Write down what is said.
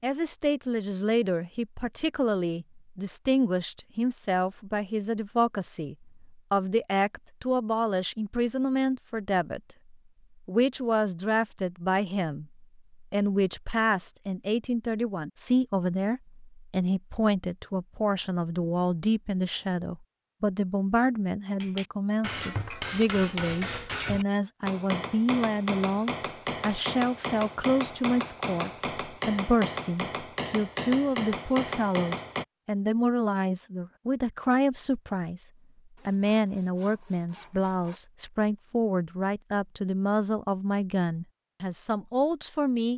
As a state legislator, he particularly distinguished himself by his advocacy of the act to abolish imprisonment for debt, which was drafted by him and which passed in 1831. See over there? And he pointed to a portion of the wall deep in the shadow. But the bombardment had recommenced vigorously, and as I was being led along, a shell fell close to my score, and bursting, killed 2 of the poor fellows and demoralized them. With a cry of surprise, a man in a workman's blouse sprang forward right up to the muzzle of my gun. "Has some oats for me?"